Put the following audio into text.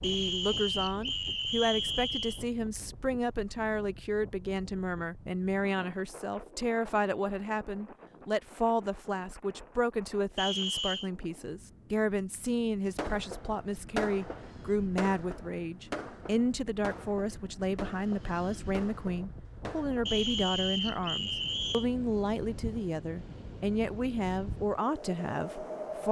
The lookers-on, who had expected to see him spring up entirely cured, began to murmur, and Mariana herself, terrified at what had happened, let fall the flask, which broke into 1,000 sparkling pieces. Garabin, seeing his precious plot miscarry, grew mad with rage. Into the dark forest which lay behind the palace ran the queen, holding her baby daughter in her arms, moving lightly to the other, and yet we have, or ought to have,